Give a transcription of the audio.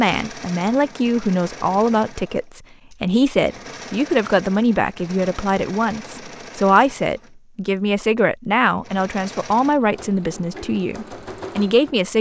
man, a man like you who knows all about tickets. And he said, you could have got the money back if you had applied at once. So I said, give me a cigarette now and I'll transfer all my rights in the business to you. And he gave me a cigarette.